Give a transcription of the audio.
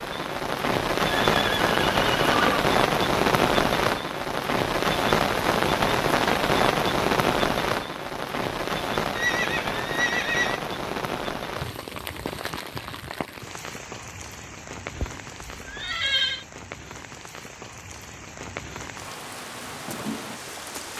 (no speech)